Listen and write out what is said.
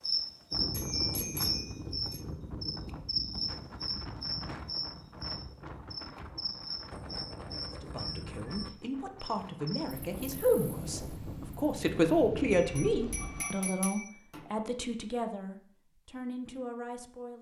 Bundercombe, in what part of America his home was. Of course, it was all clear to me. A little, add the two together, turn into a rice boil.